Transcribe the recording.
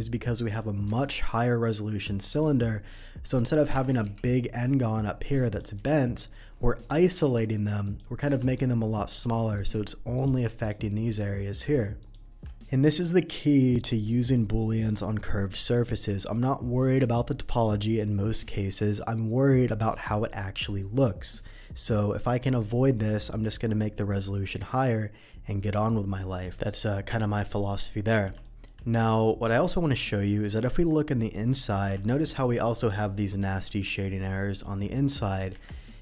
is because we have a much higher resolution cylinder. So instead of having a big N-gon up here that's bent, we're isolating them. We're kind of making them a lot smaller, so it's only affecting these areas here. And this is the key to using booleans on curved surfaces. I'm not worried about the topology in most cases. I'm worried about how it actually looks. So if I can avoid this, I'm just going to make the resolution higher and get on with my life. That's kind of my philosophy there. Now, what I also want to show you is that if we look in the inside, notice how we also have these nasty shading errors on the inside.